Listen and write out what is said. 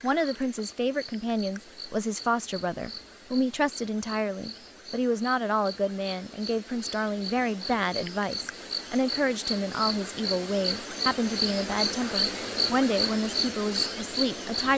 One of the prince's favorite companions was his foster brother, whom he trusted entirely, but he was not at all a good man, and gave Prince Darling very bad advice, and encouraged him in all his evil ways. Happened to be in a bad temper. One day when this keeper was asleep a tiger